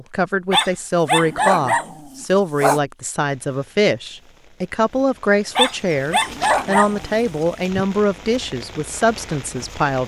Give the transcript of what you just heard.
covered with a silvery cloth, silvery like the sides of a fish, a couple of graceful chairs, and on the table a number of dishes with substances piled